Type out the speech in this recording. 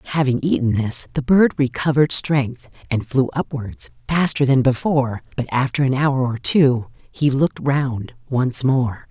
Having eaten this, the bird recovered strength and flew upwards faster than before, but after an hour or two, he looked round once more.